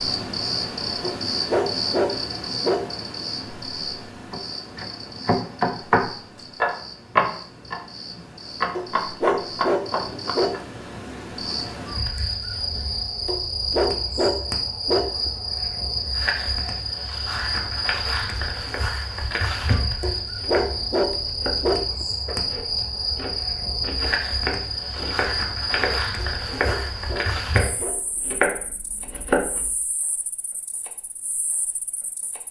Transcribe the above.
(no speech)